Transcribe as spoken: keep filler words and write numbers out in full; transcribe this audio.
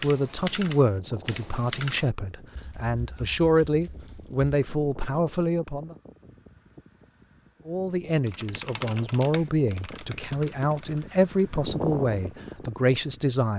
were the touching words of the departing shepherd, and assuredly, when they fall powerfully upon the all the energies of one's moral being to carry out in every possible way the gracious design